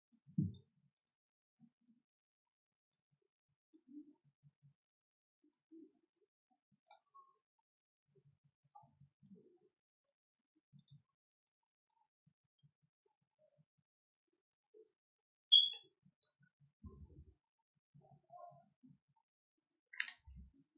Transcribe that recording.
(no speech)